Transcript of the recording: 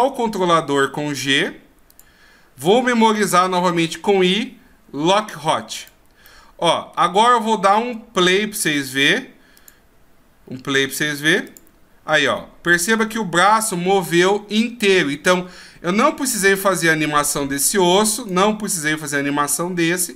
o controlador com G. Vou memorizar novamente com I, Lockhart. Ó, agora eu vou dar um play para vocês verem. Aí, ó, perceba que o braço moveu inteiro. Então, eu não precisei fazer a animação desse osso, não precisei fazer a animação desse.